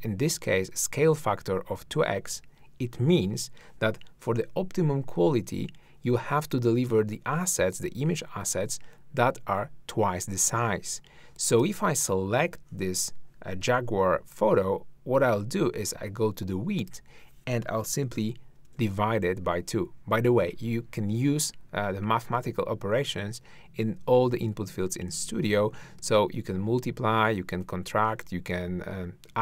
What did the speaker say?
in this case a scale factor of 2x, it means that for the optimum quality, you have to deliver the assets, the image assets, that are twice the size. So if I select this Jaguar photo, what I'll do is I go to the width and I'll simply divide it by 2. By the way, you can use the mathematical operations in all the input fields in Studio, so you can multiply, you can contract, you can